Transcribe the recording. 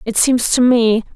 It seems to me